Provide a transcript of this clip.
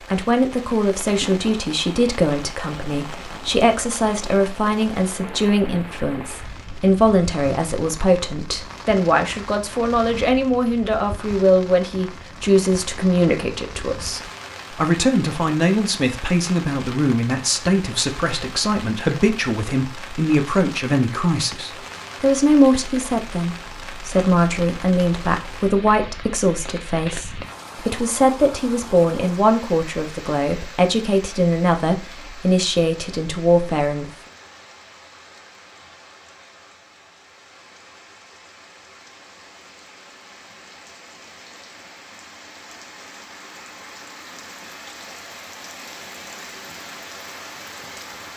And when at the call of social duty she did go into company, she exercised a refining and subduing influence, involuntary as it was potent. Then why should God's foreknowledge any more hinder our free will when he chooses to communicate it to us? I returned to find Nayland Smith pacing about the room in that state of suppressed excitement habitual with him in the approach of any crisis. There was no more to be said then, said Marjorie, and leaned back with a white, exhausted face. It was said that he was born in one quarter of the globe, educated in another, initiated into warfare in